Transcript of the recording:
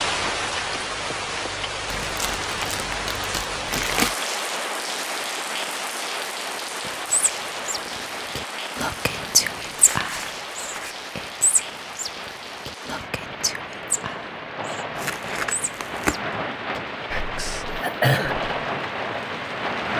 Look into its eyes. It sees what. Look into its eyes. It sees what.